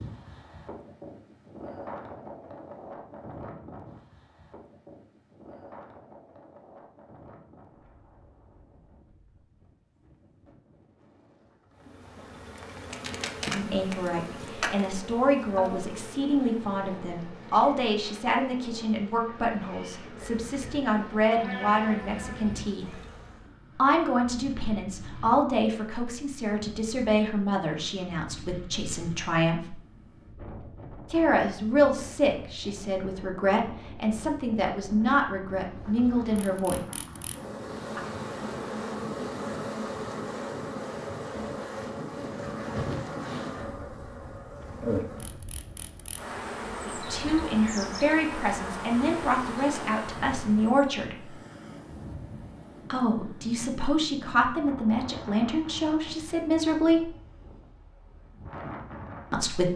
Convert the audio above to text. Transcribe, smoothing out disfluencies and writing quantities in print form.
Anchorite, and the Story Girl was exceedingly fond of them. All day she sat in the kitchen and worked buttonholes, subsisting on bread and water and Mexican tea. "I'm going to do penance all day for coaxing Sarah to disobey her mother," she announced with chastened triumph. "Sarah is real sick," she said with regret, and something that was not regret mingled in her voice. Two in her very presence, and then brought the rest out to us in the orchard. "Oh, do you suppose she caught them at the magic lantern show?" she said miserably. With